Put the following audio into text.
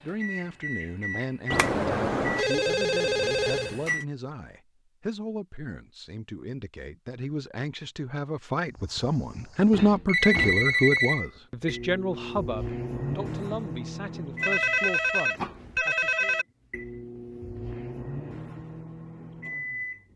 During the afternoon, a man entered the town who evidently had blood in his eye. His whole appearance seemed to indicate that he was anxious to have a fight with someone, and was not particular who it was. With this general hubbub, Dr. Lumbey sat in the first floor front.